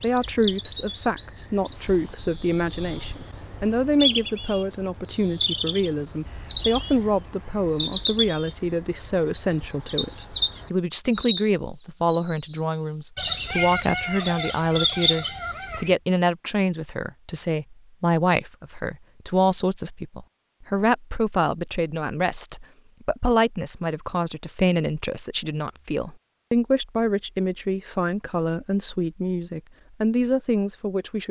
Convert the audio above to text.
They are truths of fact, not truths of the imagination. And though they may give the poet an opportunity for realism, they often rob the poem of the reality that is so essential to it. It would be distinctly agreeable to follow her into drawing rooms, to walk after her down the aisle of a theatre, to get in and out of trains with her, to say, "my wife" of her, to all sorts of people. Her rapt profile betrayed no unrest, but politeness might have caused her to feign an interest that she did not feel. Distinguished by rich imagery, fine colour, and sweet music, and these are things for which we should